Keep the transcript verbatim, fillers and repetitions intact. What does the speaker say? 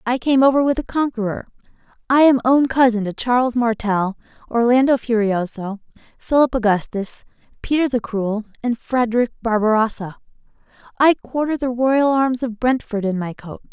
I came over with a conqueror. I am own cousin to Charles Martel, Orlando Furioso, Philip Augustus, Peter the Cruel, and Frederick Barbarossa. I quarter the royal arms of Brentford in my coat.